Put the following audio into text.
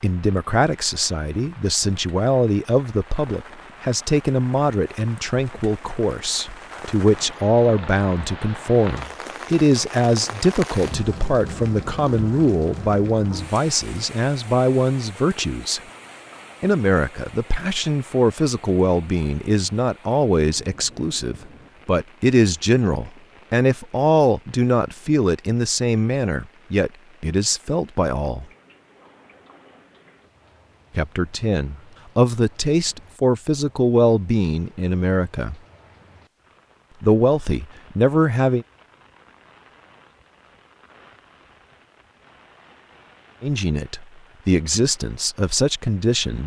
In democratic society, the sensuality of the public has taken a moderate and tranquil course, to which all are bound to conform. It is as difficult to depart from the common rule by one's vices as by one's virtues. In America, the passion for physical well-being is not always exclusive, but it is general, and if all do not feel it in the same manner, yet it is felt by all. Chapter 10. Of the taste for physical well-being in America. The wealthy, never having changing it. The existence of such conditions